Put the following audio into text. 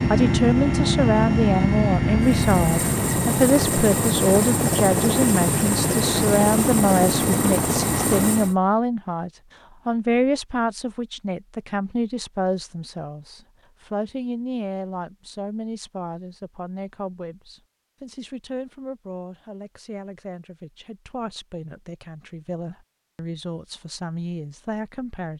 I determined to surround the animal on every side, and for this purpose ordered the judges and matrons to surround the morass with nets extending a mile in height, on various parts of which net the company disposed themselves, floating in the air like so many spiders upon their cobwebs. Since his return from abroad, Alexey Alexandrovitch had twice been at their country villa resorts for some years. They are comparative.